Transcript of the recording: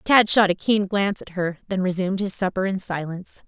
Tad shot a keen glance at her, then resumed his supper in silence.